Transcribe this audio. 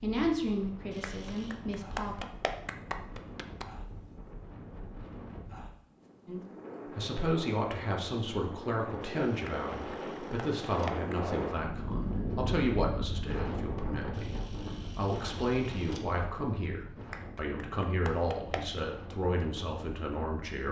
In answering the criticism, Ms. Paul I suppose he ought to have some sort of clerical tinge about him, but this fellow had nothing of that kind. I'll tell you what, Mrs. Dale, if you'll permit me. I'll explain to you why I've come here. I am to come here at all, he said, throwing himself into an armchair